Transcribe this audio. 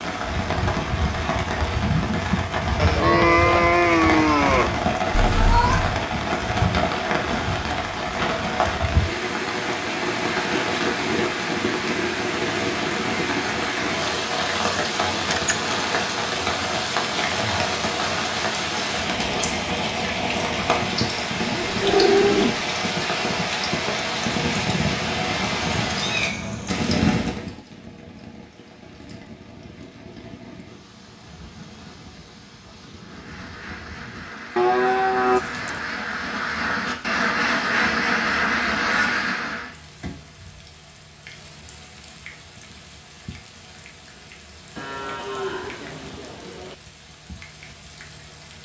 (no speech)